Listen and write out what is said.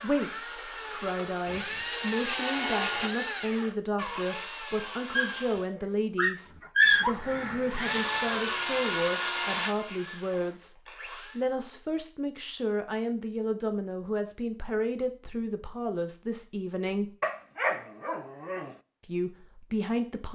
"Wait!" cried I, motioning back not only the doctor, but Uncle Joe and the ladies, the whole group having started forward at Hartley's words. "Let us first make sure I am the Yellow Domino who has been paraded through the parlors this evening."